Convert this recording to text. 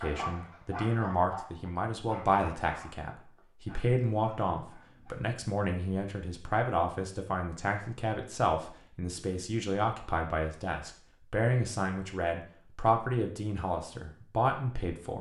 the dean remarked that he might as well buy the taxicab. He paid and walked off, but next morning he entered his private office to find the taxicab itself in the space usually occupied by his desk, bearing a sign which read, "Property of Dean Hollister, bought and paid for."